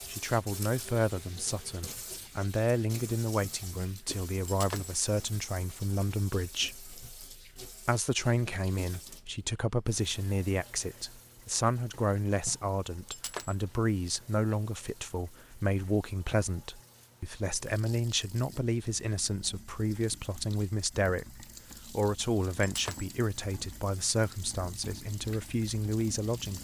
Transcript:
She travelled no further than Sutton, and there lingered in the waiting room till the arrival of a certain train from London Bridge. As the train came in, she took up a position near the exit. The sun had grown less ardent, and a breeze, no longer fitful, made walking pleasant, lest Emmeline should not believe his innocence of previous plotting with Miss Derrick, or at all events should be irritated by the circumstances into refusing Louisa lodging